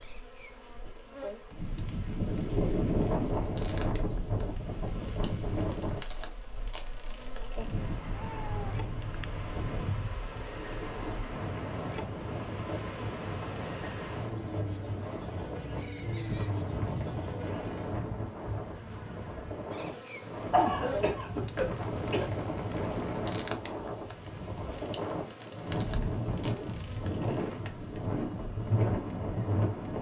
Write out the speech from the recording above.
(no speech)